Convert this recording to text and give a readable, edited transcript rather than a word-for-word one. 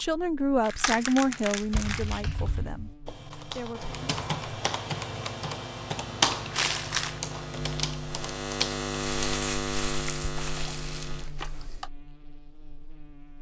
children grew up, Sagamore Hill remained delightful for them. There were